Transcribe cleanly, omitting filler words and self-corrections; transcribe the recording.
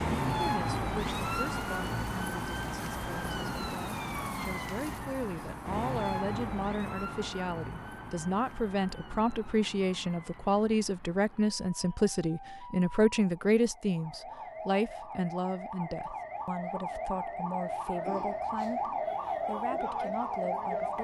which the first volume of Emily Dickinson's poems has begun, shows very clearly that all our alleged modern artificiality does not prevent a prompt appreciation of the qualities of directness and simplicity in approaching the greatest themes, life and love and death. One would have thought a more favorable climate. The rabbit cannot live out of